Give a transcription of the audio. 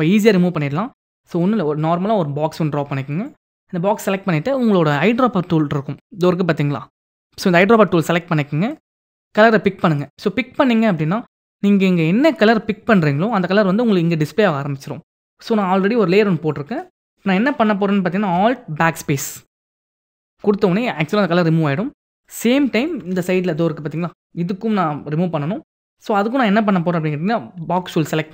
இப்போ ஈஸியாக ரிமூவ் பண்ணிடலாம். ஸோ ஒன்றும் இல்லை, ஒரு நார்மலாக ஒரு பாக்ஸ் ஒன்று ட்ரா பண்ணிக்கோங்க. இந்த பாக்ஸ் செலக்ட் பண்ணிவிட்டு உங்களோட ஐட்ராப்பர் டூல் இருக்கும், இது இருக்குது பார்த்தீங்களா. ஸோ இந்த ஐட்ராப்பர் டூல் செலக்ட் பண்ணிக்கோங்க, கலரை பிக் பண்ணுங்கள். ஸோ பிக் பண்ணிங்க அப்படின்னா நீங்கள் இங்கே என்ன கலர் பிக் பண்ணுறீங்களோ அந்த கலர் வந்து உங்களுக்கு இங்கே டிஸ்பிளே ஆக ஆரம்பிச்சிடும். ஸோ நான் ஆல்ரெடி ஒரு லேயர் ஒன்று போட்டிருக்கேன். நான் என்ன பண்ண போகிறேன்னு பார்த்தீங்கன்னா ஆல்ட் பேக் ஸ்பேஸ் கொடுத்தோடனே ஆக்சுவலாக அந்த கலர் ரிமூவ் ஆகிடும். சேம் டைம் இந்த சைடில் ஏதோ இருக்குது பார்த்தீங்களா, இதுக்கும் நான் ரிமூவ் பண்ணணும். ஸோ அதுக்கும் நான் என்ன பண்ண போகிறேன் அப்படின்னு கேட்டிங்கன்னா பாக்ஸ் டூல் செலக்ட்